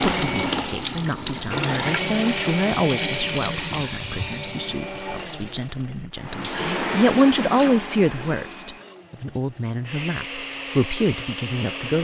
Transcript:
It will not be done, however, stand sure always as well all my prisoners who shew themselves to be gentlemen or gentlewomen. Yet one should always fear the worst of an old man in her lap, who appeared to be giving up the ghost.